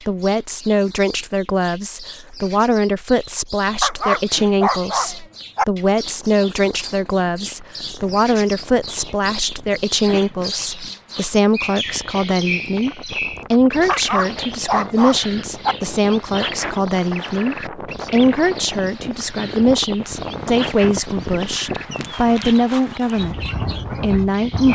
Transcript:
The wet snow drenched their gloves. The water underfoot splashed their itching ankles. The wet snow drenched their gloves. The water underfoot splashed their itching ankles. The Sam Clarks called that evening and encouraged her to describe the missions. The Sam Clarks called that evening and encouraged her to describe the missions. Safeways were bushed by a benevolent government, and night and